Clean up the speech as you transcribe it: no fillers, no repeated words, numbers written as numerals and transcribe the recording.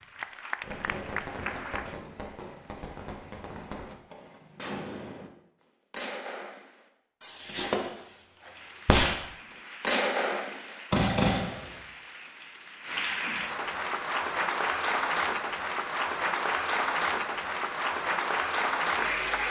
(no speech)